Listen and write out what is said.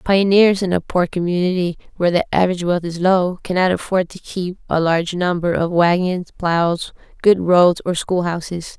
Pioneers in a poor community where the average wealth is low cannot afford to keep a large number of wagons, plows, good roads, or schoolhouses.